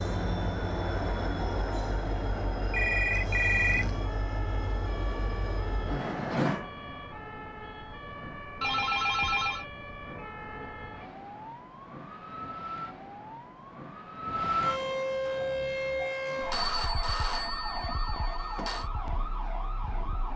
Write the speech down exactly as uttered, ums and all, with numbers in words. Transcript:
(no speech)